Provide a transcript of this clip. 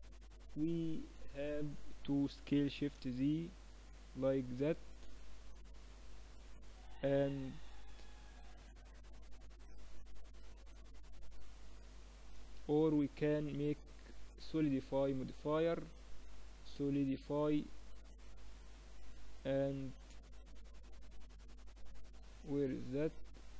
we have to scale shift Z like that, and or we can make solidify modifier, solidify, and where is that,